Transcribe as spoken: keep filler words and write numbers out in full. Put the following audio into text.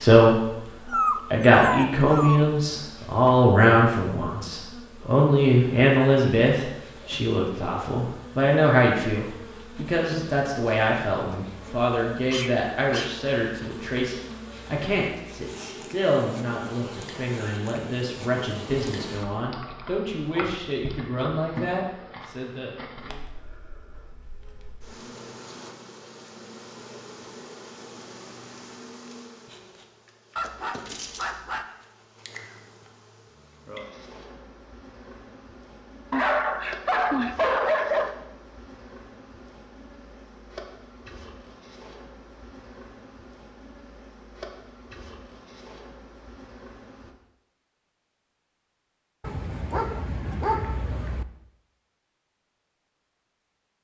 So, I got encomiums all round for once. Only Aunt Elizabeth, she looked thoughtful. But I know how you feel, because that's the way I felt when Father gave that Irish setter to Tracy. I can't sit still and not lift a finger and let this wretched business go on. Don't you wish that you could run like that? Said the... Bro.